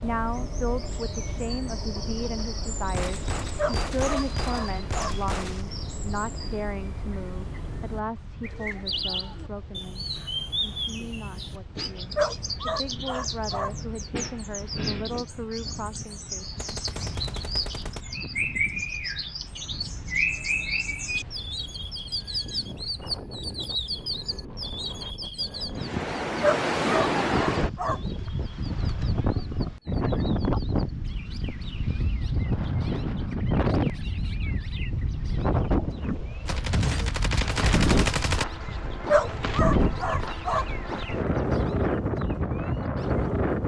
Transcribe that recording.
Now, filled with the shame of his deed and his desires, he stood in his torment of longing, not daring to move. At last he told her so, brokenly, and she knew not what to do. The big boy brother, who had taken her to the little Karoo crossing station,